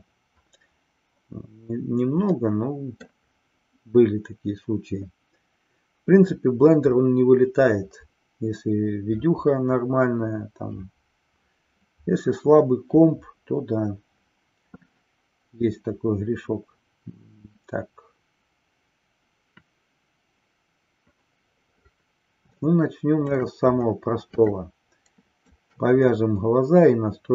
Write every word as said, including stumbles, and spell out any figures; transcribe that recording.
Немного, но были такие случаи. В принципе, Blender он не вылетает, если видюха нормальная, там, если слабый комп, то да, есть такой грешок. Так. Ну, начнем, наверное, с самого простого. Повяжем глаза и настроим.